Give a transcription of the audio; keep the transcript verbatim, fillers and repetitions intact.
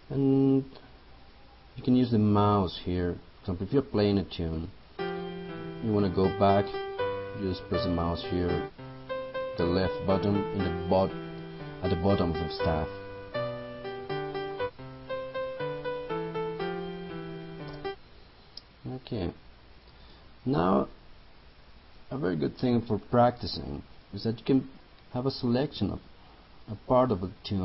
And you can use the mouse here. For example, if you're playing a tune, you want to go back, you just press the mouse here, the left button in the bot at the bottom of the staff. Okay. Now, a very good thing for practicing is that you can have a selection of a part of a tune